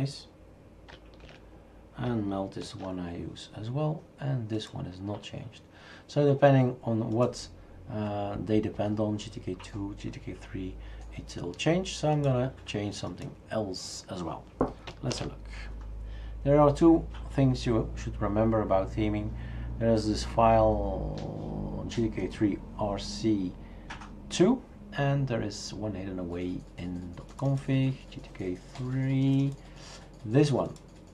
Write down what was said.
and melt is the one I use as well, and this one is not changed. So depending on what they depend on, GTK2, GTK3, it will change. So I'm gonna change something else as well. Let's have a look. There are two things you should remember about theming. There is this file GTK3RC2, and there is one hidden away in .config, GTK3, this one.